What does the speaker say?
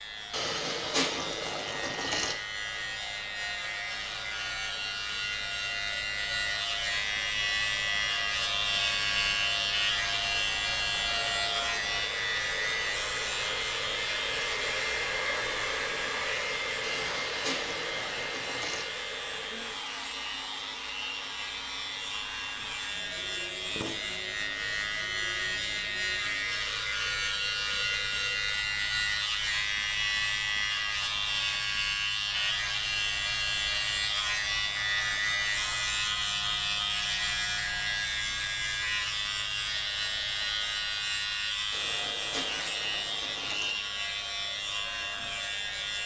(no speech)